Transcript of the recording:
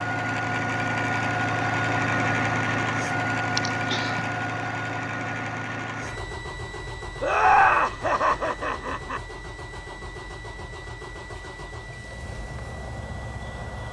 (no speech)